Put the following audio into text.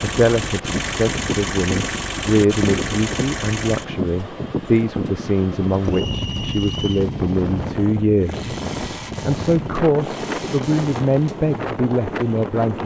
a delicately sensitive woman, reared amid beauty and luxury. These were the scenes among which she was to live for nearly 2 years. And so coarse, the wounded men begged to be left in their blankets.